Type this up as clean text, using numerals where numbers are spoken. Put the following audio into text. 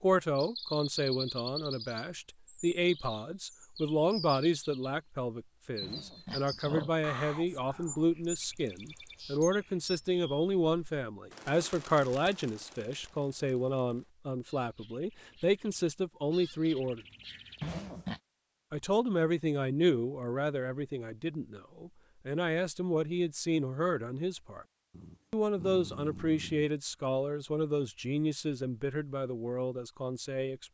Quarto, Conseil went on, unabashed, the apods, with long bodies that lack pelvic fins and are covered by a heavy, often glutinous skin, an order consisting of only one family. As for cartilaginous fish, Conseil went on unflappably, they consist of only 3 orders. I told him everything I knew, or rather everything I didn't know, and I asked him what he had seen or heard on his part. One of those unappreciated scholars, one of those geniuses embittered by the world, as Conseil expressed